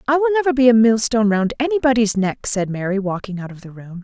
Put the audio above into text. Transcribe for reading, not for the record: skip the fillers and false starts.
"I will never be a millstone round anybody's neck," said Mary, walking out of the room.